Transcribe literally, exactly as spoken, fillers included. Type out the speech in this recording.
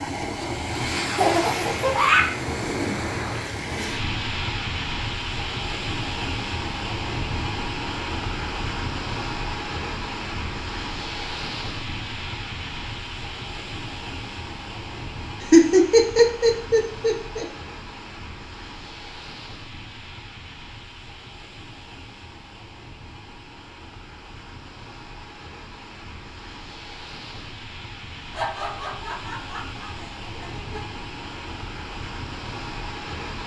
(no speech)